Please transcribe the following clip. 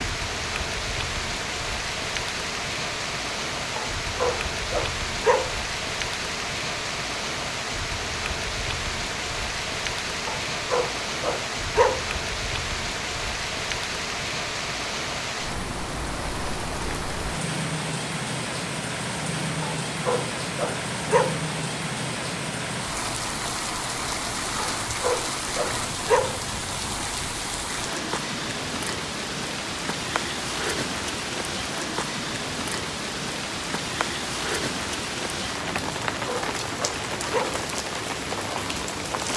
(no speech)